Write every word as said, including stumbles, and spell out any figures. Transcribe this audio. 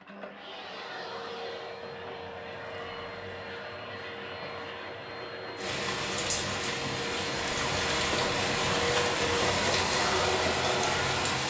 (no speech)